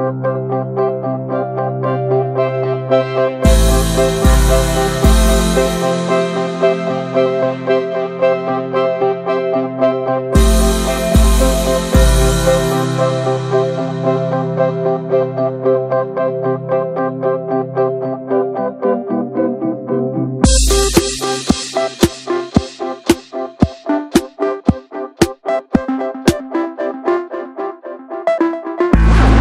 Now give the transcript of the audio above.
(no speech)